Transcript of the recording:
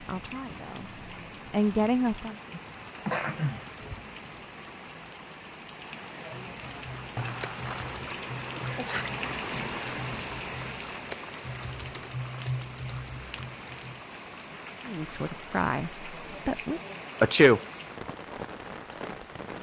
I'll try, though. And getting up on... sort of cry, but with... Achoo.